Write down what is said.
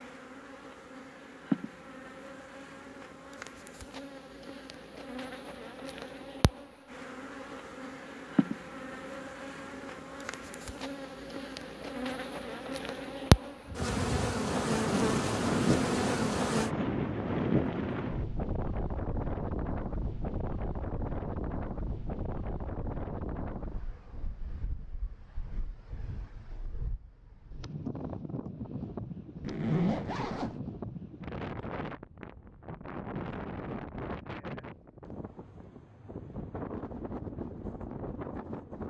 (no speech)